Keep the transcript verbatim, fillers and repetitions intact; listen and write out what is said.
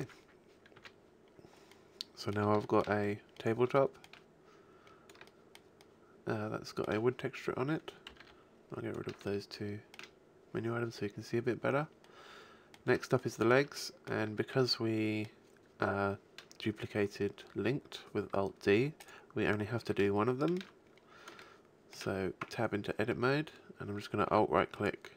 So now I've got a tabletop uh, that's got a wood texture on it. I'll get rid of those two menu items so you can see a bit better. Next up is the legs, and because we uh, duplicated linked with Alt D, we only have to do one of them. So tab into edit mode, and I'm just going to Alt right click